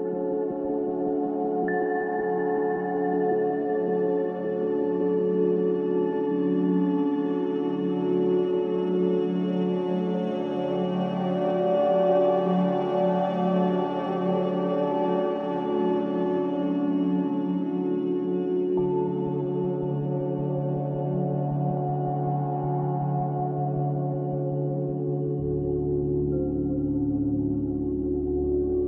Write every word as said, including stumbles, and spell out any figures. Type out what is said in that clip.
(no speech)